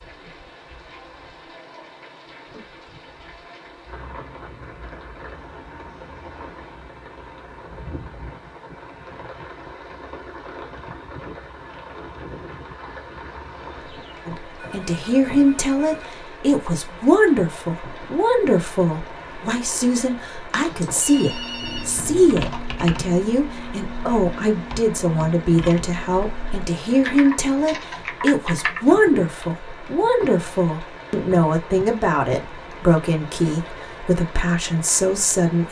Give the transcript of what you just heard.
And to hear him tell it, it was wonderful, wonderful. Why, Susan, I could see it, I tell you. And oh, I did so want to be there to help. And to hear him tell it, it was wonderful, wonderful. Didn't know a thing about it, broke in Keith, with a passion so sudden